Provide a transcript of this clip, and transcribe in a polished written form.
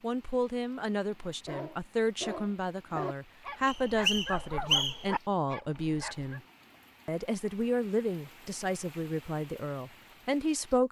One pulled him, another pushed him, a third shook him by the collar, half a dozen buffeted him, and all abused him. "As that we are living," decisively replied the Earl, and he spoke